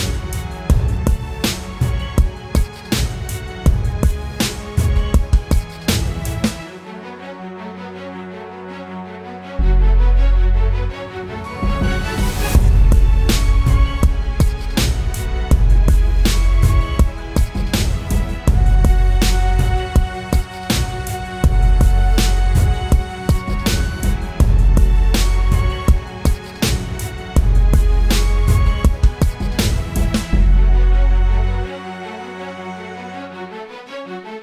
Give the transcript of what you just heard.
(no speech)